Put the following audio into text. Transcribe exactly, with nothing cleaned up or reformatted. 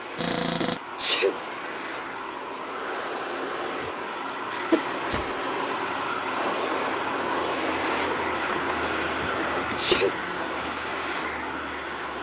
(no speech)